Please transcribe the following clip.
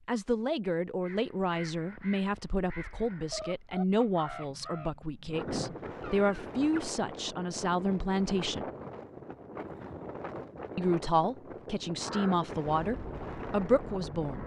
as the laggard or late riser may have to put up with cold biscuit and no waffles or buckwheat cakes, there are few such on a southern plantation. He grew tall, catching steam off the water. A brook was born,